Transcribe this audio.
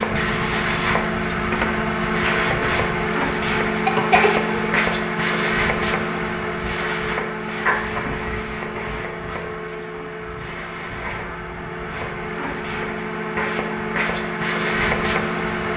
(no speech)